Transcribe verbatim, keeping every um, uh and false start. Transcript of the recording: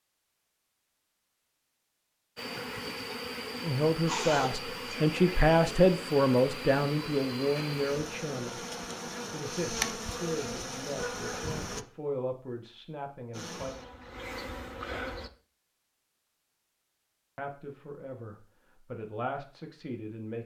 and held her fast. And she passed head foremost down into a warm, narrow channel. With a fish slid left, the foil upwards, snapping and fighting. Captive forever, but at last succeeded in making